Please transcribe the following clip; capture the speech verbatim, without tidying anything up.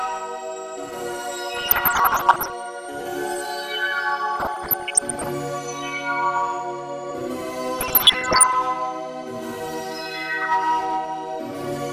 (no speech)